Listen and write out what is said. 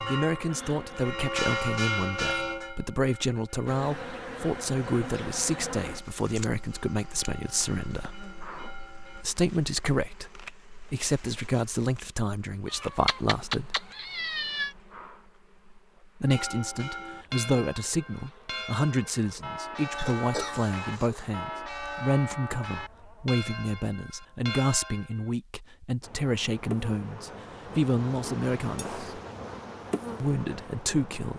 The Americans thought they would capture El Caney in one day, but the brave General Toral fought so good that it was 6 days before the Americans could make the Spaniards surrender. The statement is correct, except as regards the length of time during which the fight lasted. The next instant, as though at a signal, 100 citizens, each with a white flag in both hands, ran from cover, waving their banners and gasping in weak and terror-shaken tones, "Viva los Americanos!" Wounded and 2 killed,